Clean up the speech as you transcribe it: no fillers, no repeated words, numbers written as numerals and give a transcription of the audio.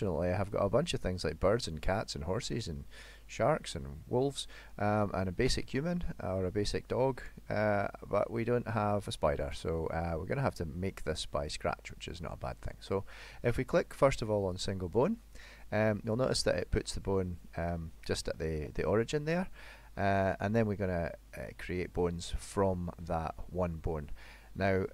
I have got a bunch of things like birds and cats and horses and sharks and wolves, and a basic human or a basic dog, but we don't have a spider, so we're going to have to make this by scratch, which is not a bad thing. So if we click first of all on single bone, you'll notice that it puts the bone just at the origin there, and then we're going to create bones from that one bone. Now